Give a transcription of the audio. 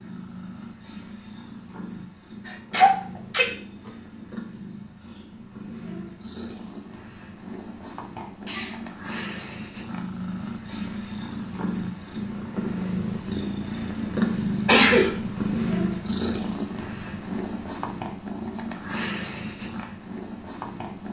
(no speech)